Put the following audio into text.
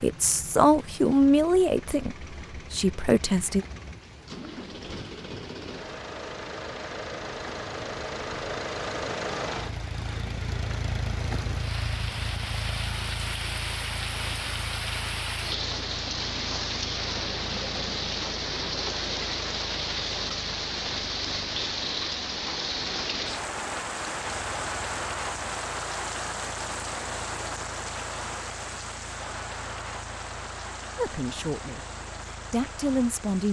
It's so humiliating, she protested. Shortly. Dactyl and Spondy